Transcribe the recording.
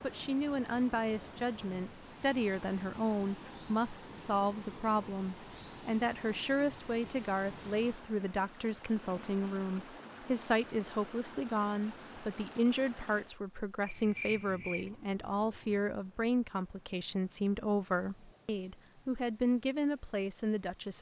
but she knew an unbiased judgment, steadier than her own, must solve the problem, and that her surest way to Garth lay through the doctor's consulting room. His sight is hopelessly gone, but the injured parts were progressing favorably, and all fear of brain complication seemed over. Who had been given a place in the Duchess's